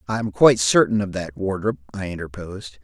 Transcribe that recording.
"I'm quite certain of that, Wardrop," I interposed.